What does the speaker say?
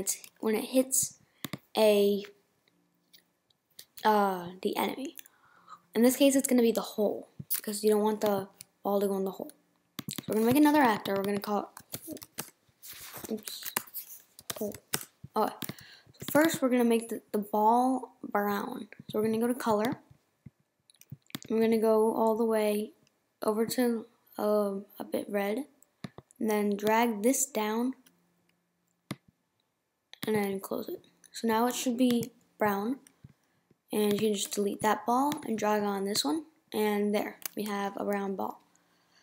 when it hits the enemy. In this case, it's going to be the hole, because you don't want the ball to go in the hole. So we're going to make another actor. We're going to call it hole. Okay. So first, we're going to make the ball brown. So we're going to go to color. We're going to go all the way over to a bit red, and then drag this down, and then close it. So now it should be brown, and you can just delete that ball and drag on this one, and there we have a brown ball.